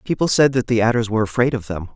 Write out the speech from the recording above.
People said that the adders were afraid of them.